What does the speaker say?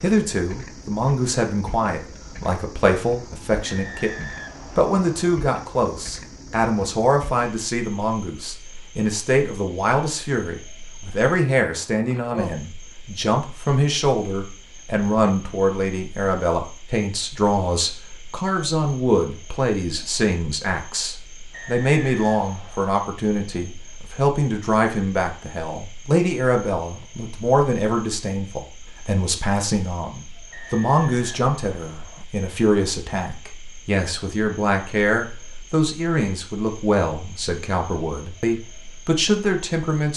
Hitherto, the mongoose had been quiet, like a playful, affectionate kitten. But when the two got close, Adam was horrified to see the mongoose, in a state of the wildest fury, with every hair standing on end, jump from his shoulder and run toward Lady Arabella. Paints, draws, carves on wood, plays, sings, acts. They made me long for an opportunity of helping to drive him back to hell. Lady Arabella looked more than ever disdainful and was passing on. The mongoose jumped at her in a furious attack. "Yes, with your black hair, those earrings would look well," said Cowperwood. "But should their temperaments